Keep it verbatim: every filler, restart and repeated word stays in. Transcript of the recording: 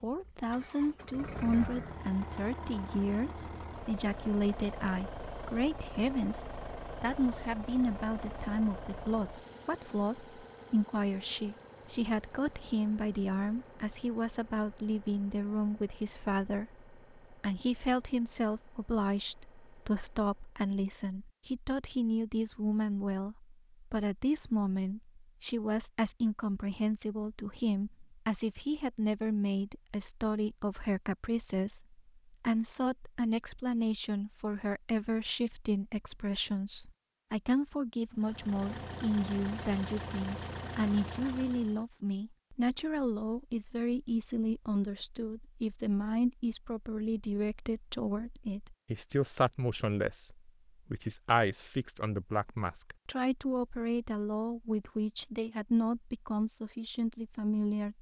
"Four thousand two hundred and thirty years!" ejaculated I. "Great heavens! that must have been about the time of the flood." "What flood?" inquired she. She had caught him by the arm as he was about leaving the room with his father, and he felt himself obliged to stop and listen. He thought he knew this woman well, but at this moment she was as incomprehensible to him as if he had never made a study of her caprices and sought an explanation for her ever-shifting expressions. "I can forgive much more in you than you think, and if you really love me——" Natural law is very easily understood if the mind is properly directed toward it. He still sat motionless, with his eyes fixed on the black mask. Try to operate a law with which they had not become sufficiently familiar